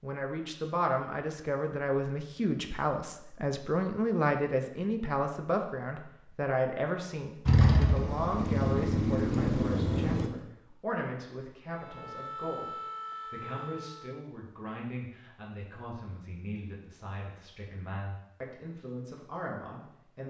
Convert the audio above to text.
When I reached the bottom I discovered that I was in a huge palace, as brilliantly lighted as any palace above ground that I had ever seen, with a long gallery supported by pillars of jasper, ornamented with capitals of gold. The cameras still were grinding, and they caught him as he kneeled at the side of the stricken man. The influence of Ahriman and